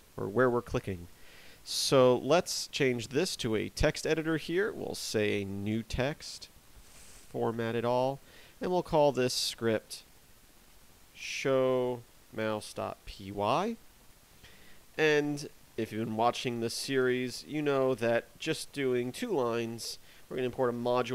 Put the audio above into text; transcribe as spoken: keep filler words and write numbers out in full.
or where we're clicking. So let's change this to a text editor here. We'll say new text, format it all, and we'll call this script show mouse.py. And if you've been watching this series, you know that just doing two lines, we're going to import a module